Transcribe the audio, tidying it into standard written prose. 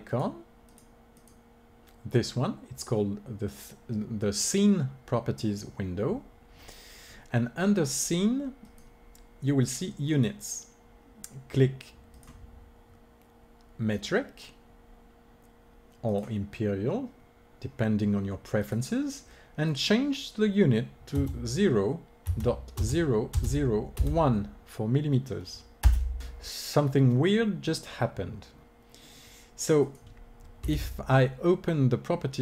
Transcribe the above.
icon. This one, it's called the Scene Properties window. And under Scene, you will see Units. Click Metric or Imperial, depending on your preferences, and change the unit to 0.001 for millimeters. Something weird just happened. So if I open the properties